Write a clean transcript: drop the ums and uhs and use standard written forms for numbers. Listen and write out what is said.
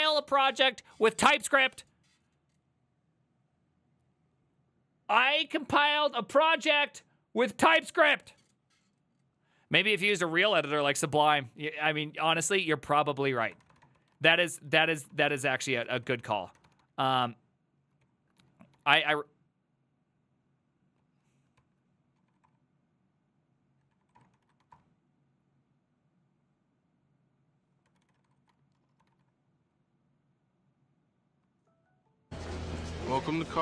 a project with TypeScript. I compiled a project with TypeScript. Maybe if you used a real editor like Sublime. I mean, honestly, you're probably right. That is actually a good call. Welcome to